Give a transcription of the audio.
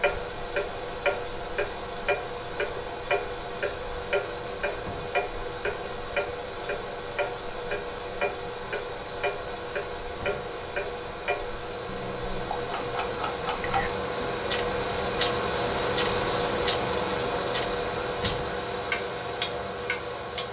(no speech)